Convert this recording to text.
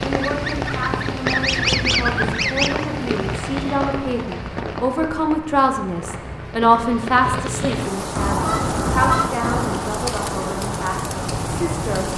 Overcome with drowsiness, and often fast asleep in the shadow, crouched down and doubled up over the back, sister of